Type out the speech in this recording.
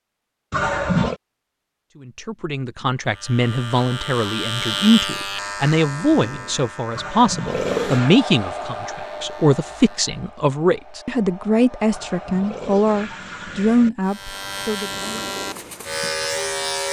to interpreting the contracts men have voluntarily entered into, and they avoid, so far as possible, the making of contracts or the fixing of rates. Had the great Astrakhan color drawn up so that